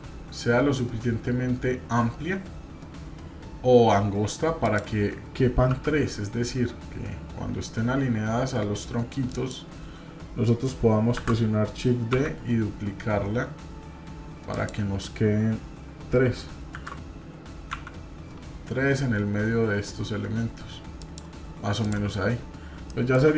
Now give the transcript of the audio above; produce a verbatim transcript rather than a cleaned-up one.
sea lo suficientemente amplia o angosta para que quepan tres, es decir, que cuando estén alineadas a los tronquitos nosotros podamos presionar Shift D y duplicarla para que nos queden tres tres en el medio de estos elementos, más o menos ahí. Pues ya sería